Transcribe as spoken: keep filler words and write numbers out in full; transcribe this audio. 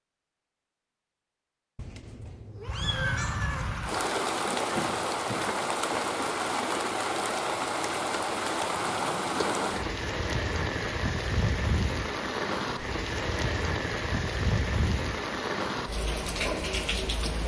(no speech)